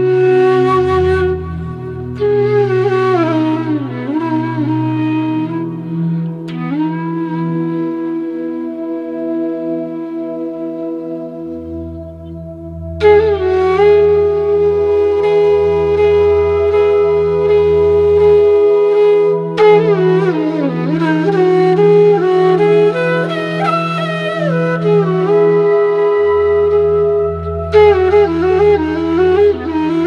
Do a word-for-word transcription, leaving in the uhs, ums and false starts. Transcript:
(no speech)